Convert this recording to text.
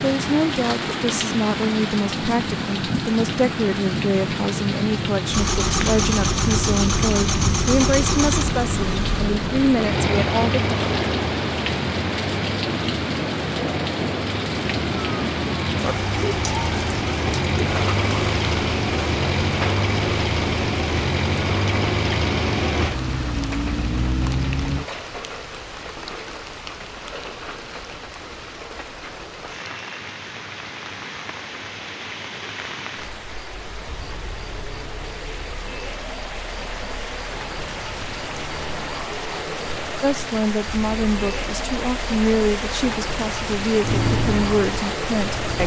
There is no doubt that this is not only the most practical, the most decorative way of housing any collection of books large enough to be so employed. We embraced him as a specimen, and in 3 minutes we had all the Thus learned that the modern book is too often merely the cheapest possible vehicle for putting words into print.